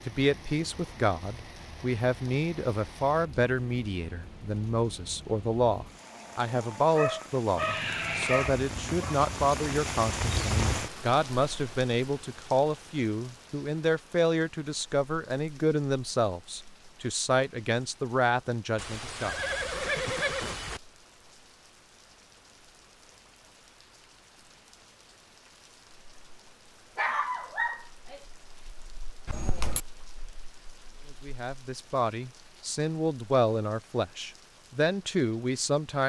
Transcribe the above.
To be at peace with God, we have need of a far better mediator than Moses or the law. I have abolished the law, so that it should not bother your conscience anymore. God must have been able to call a few who, in their failure to discover any good in themselves, to cite against the wrath and judgment of God. As we have this body, sin will dwell in our flesh. Then too we sometimes